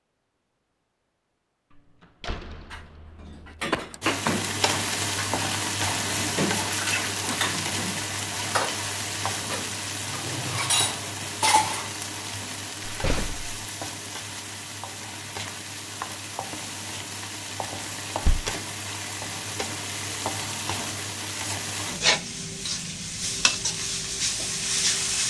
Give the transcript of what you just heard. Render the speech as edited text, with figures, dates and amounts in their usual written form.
(no speech)